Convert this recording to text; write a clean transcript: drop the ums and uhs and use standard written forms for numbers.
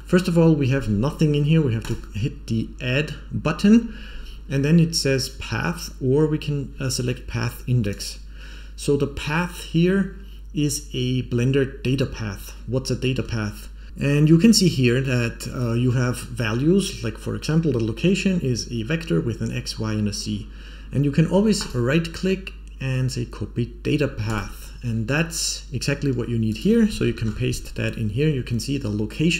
First of all, we have nothing in here. We have to hit the add button, and then it says path, or we can select path index. So the path here is a Blender data path. What's a data path? And you can see here that you have values, like for example, the location is a vector with an X, Y, and a Z. And you can always right click and say copy data path. And that's exactly what you need here. So you can paste that in here. You can see the location